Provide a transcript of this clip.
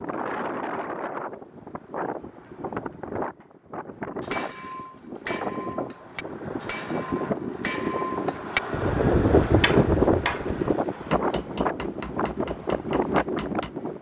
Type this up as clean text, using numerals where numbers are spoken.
(no speech)